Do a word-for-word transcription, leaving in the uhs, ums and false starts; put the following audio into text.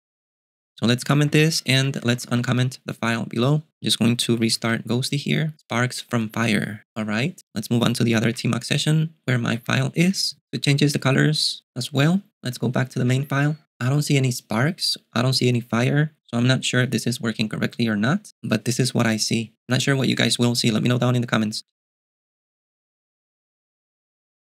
So let's comment this and let's uncomment the file below. Just going to restart Ghosty here. Sparks from Fire. All right, let's move on to the other T M O X session where my file is. It changes the colors as well. Let's go back to the main file. I don't see any sparks. I don't see any fire. So I'm not sure if this is working correctly or not, but this is what I see. I'm not sure what you guys will see. Let me know down in the comments.